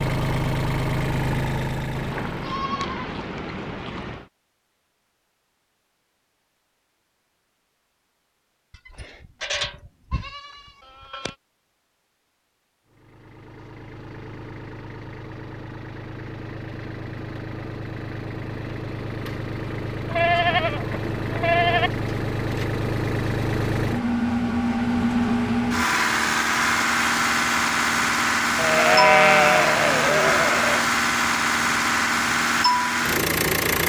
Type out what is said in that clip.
(no speech)